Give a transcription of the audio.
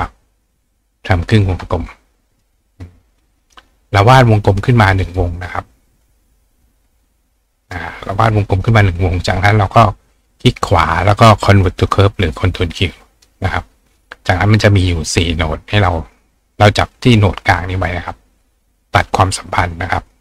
ทำครึ่งวงกลมเราวาดวงกลมขึ้นมา1วงนะครับเราวาดวงกลมขึ้นมา1วงจากนั้นเราก็คลิกขวาแล้วก็ convert to curve หรือ control Q นะครับจากนั้นมันจะมีอยู่4โหนดให้เราจับที่โหนดกลางนี้ไว้นะครับตัดความสัมพันธ์นะครับ